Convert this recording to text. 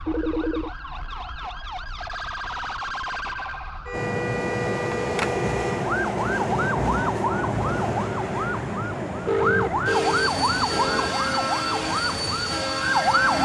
(no speech)